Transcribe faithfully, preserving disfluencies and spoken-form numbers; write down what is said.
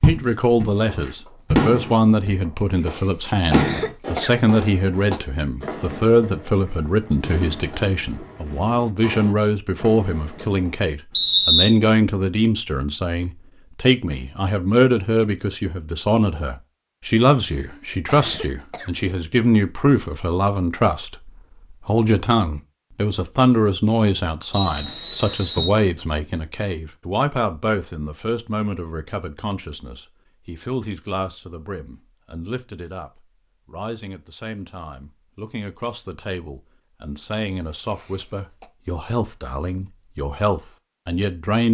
Pete recalled the letters, the first one that he had put into Philip's hand, the second that he had read to him, the third that Philip had written to his dictation. A wild vision rose before him of killing Kate, and then going to the Deemster and saying, "Take me, I have murdered her because you have dishonoured her. She loves you, she trusts you, and she has given you proof of her love and trust. Hold your tongue." There was a thunderous noise outside, such as the waves make in a cave. To wipe out both in the first moment of recovered consciousness, he filled his glass to the brim, and lifted it up, rising at the same time, looking across the table, and saying in a soft whisper, "Your health, darling, your health," and yet drained